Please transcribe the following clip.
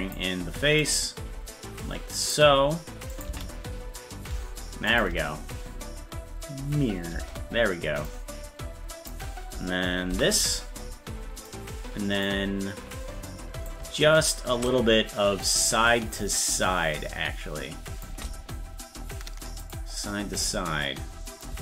in the face, like so. There we go. There we go. And then this. And then just a little bit of side to side, actually. Side to side.